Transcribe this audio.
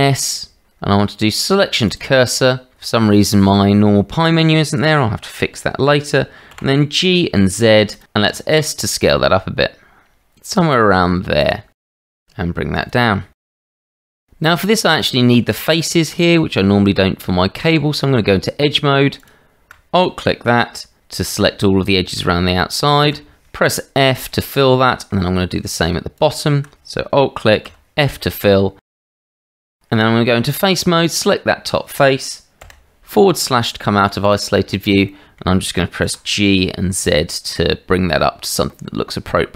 S, and I want to do selection to cursor. For some reason my normal pie menu isn't there, I'll have to fix that later. And then G and Z, and let's S to scale that up a bit. Somewhere around there. And bring that down. Now for this I actually need the faces here, which I normally don't for my cable, so I'm going to go into edge mode, Alt click that to select all of the edges around the outside, press F to fill that, and then I'm going to do the same at the bottom. So Alt click, F to fill, and then I'm going to go into face mode, select that top face, / to come out of isolated view, and I'm just going to press G and Z to bring that up to something that looks appropriate.